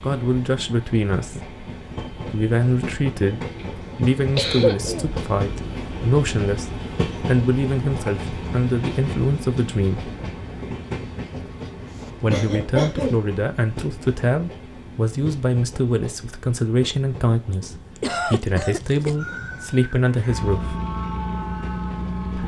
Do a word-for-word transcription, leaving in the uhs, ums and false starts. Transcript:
God will judge between us. We then retreated, leaving Mister Willis stupefied, motionless, and believing himself under the influence of a dream. When he returned to Florida, and truth to tell, was used by Mister Willis with consideration and kindness, eating at his table, sleeping under his roof.